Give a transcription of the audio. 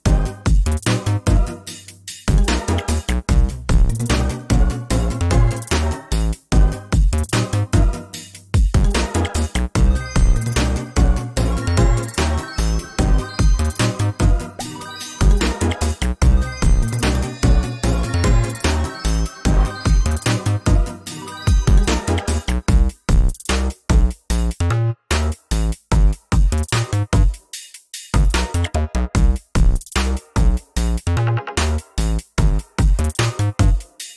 (no speech)